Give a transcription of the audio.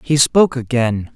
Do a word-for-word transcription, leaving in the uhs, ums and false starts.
He spoke again.